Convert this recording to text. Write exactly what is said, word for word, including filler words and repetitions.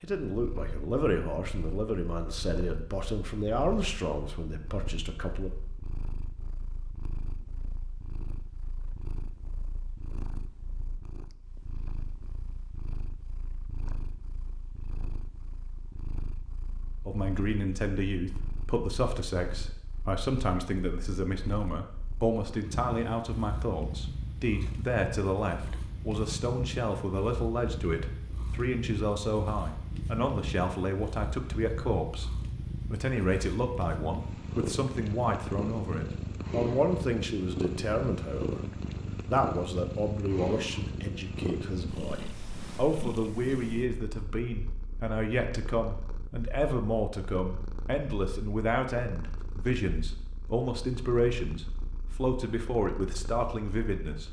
He didn't look like a livery horse, and the liveryman said he had bought him from the Armstrongs when they purchased a couple of... of my green and tender youth, put the softer sex. I sometimes think that this is a misnomer, almost entirely out of my thoughts. Indeed, there to the left was a stone shelf with a little ledge to it, three inches or so high, and on the shelf lay what I took to be a corpse. At any rate, it looked like one, with something white thrown over it. On one thing she was determined, however. That was that Aubrey Wallace should educate his boy. Oh, for the weary years that have been, and are yet to come, and ever more to come, endless and without end, visions, almost inspirations, floated before it with startling vividness.